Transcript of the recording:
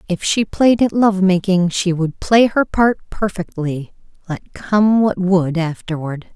If she played at lovemaking, she would play her part perfectly, let come what would afterward.